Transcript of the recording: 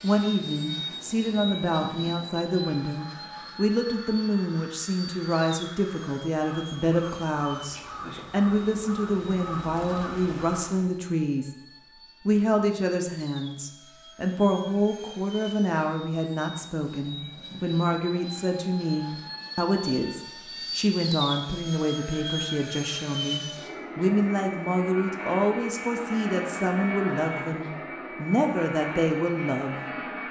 One evening, seated on the balcony outside the window, we looked at the moon, which seemed to rise with difficulty out of its bed of clouds, and we listened to the wind violently rustling the trees. We held each other's hands, and for a whole quarter of an hour we had not spoken, when Marguerite said to me, "How it is," she went on, putting away the paper she had just shown me, "women like Marguerite always foresee that someone will love them, never that they will love.